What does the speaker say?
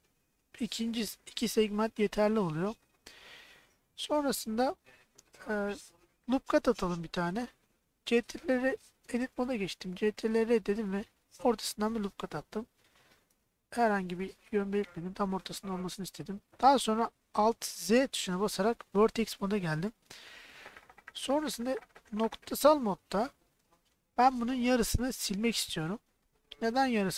iki segment yeterli oluyor. Sonrasında loop cut atalım bir tane. CTRL'leri edit moda geçtim. CTRL'leri dedim ve ortasından bir loop cut attım. Herhangi bir yön belirtmedim. Tam ortasında olmasını istedim. Daha sonra Alt Z tuşuna basarak vertex moda geldim. Sonrasında noktasal modda ben bunun yarısını silmek istiyorum. Neden yarısını